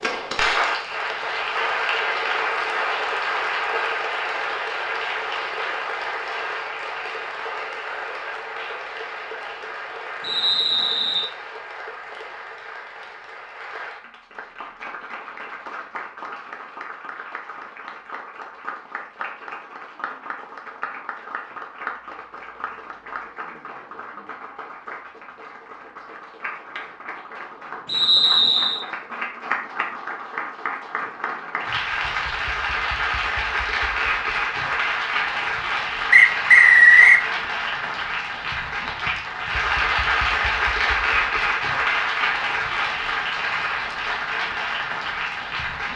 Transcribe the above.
(no speech)